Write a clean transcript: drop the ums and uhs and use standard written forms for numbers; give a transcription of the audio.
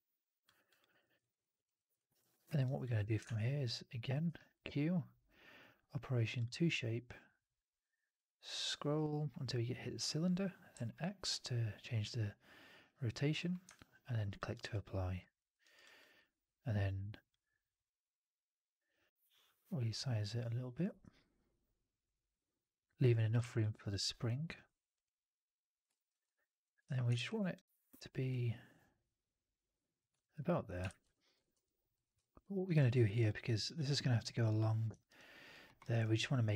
And then what we're going to do from here is, again, Q, operation to shape, scroll until you hit the cylinder, then X to change the rotation, and then click to apply. And then resize it a little bit, leaving enough room for the spring. And we just want it to be about there. What we're going to do here, because this is going to have to go along there, we just want to make